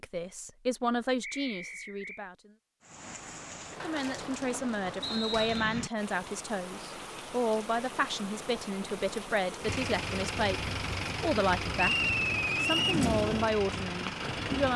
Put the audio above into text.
This is one of those geniuses you read about in the men that can trace a murder from the way a man turns out his toes, or by the fashion he's bitten into a bit of bread that he's left on his plate, or the like of that. Something more than by ordinary.